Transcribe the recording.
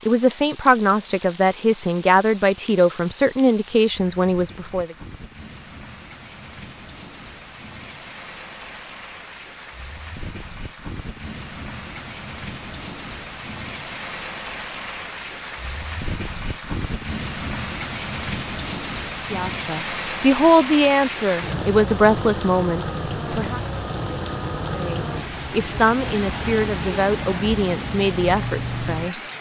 It was a faint prognostic of that hissing gathered by Tito from certain indications when he was before the... Behold the answer! It was a breathless moment. Perhaps, if some, in a spirit of devout obedience, made the effort to pray.